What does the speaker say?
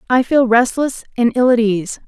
I feel restless and ill at ease.